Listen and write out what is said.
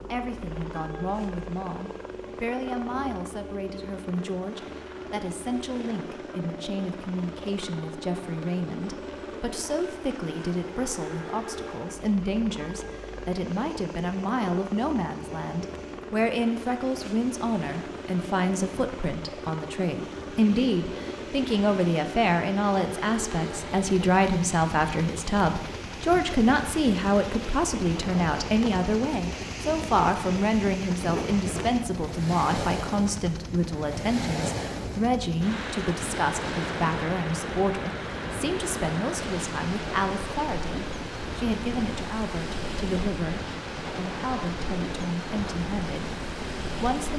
Everything had gone wrong with Mom. Barely a mile separated her from George, that essential link in the chain of communication with Geoffrey Raymond, but so thickly did it bristle with obstacles and dangers that it might have been a mile of no man's land, wherein Freckles wins honor and finds a footprint on the trail. Indeed, thinking over the affair in all its aspects as he dried himself after his tub, George could not see how it could possibly turn out any other way. So far from rendering himself indispensable to Maud by constant little attentions, Reggie, to the disgust of his backer and supporter, seemed to spend most of his time with Alice Faraday. She had given it to Albert to deliver, and Albert had returned empty-handed. Once the